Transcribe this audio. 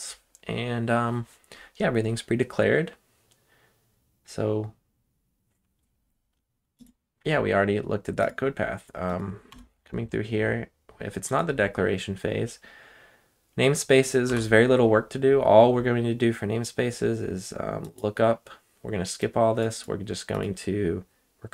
And yeah, everything's pre-declared. So yeah, we already looked at that code path. Coming through here, if it's not the declaration phase, namespaces, there's very little work to do. All we're going to do for namespaces is look up. We're going to skip all this. We're just going to